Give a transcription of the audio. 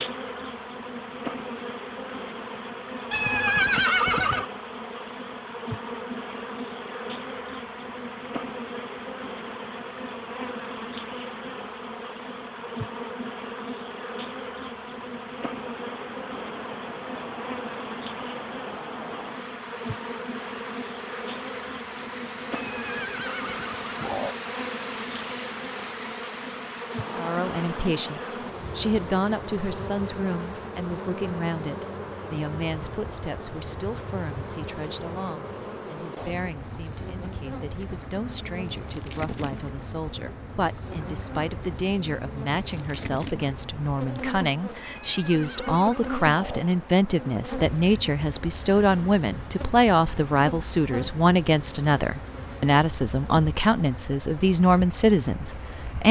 And impatience. She had gone up to her son's room and was looking round it. The young man's footsteps were still firm as he trudged along, and his bearings seemed to indicate that he was no stranger to the rough life of a soldier. But, in despite of the danger of matching herself against Norman cunning, she used all the craft and inventiveness that nature has bestowed on women to play off the rival suitors one against another. Fanaticism on the countenances of these Norman citizens,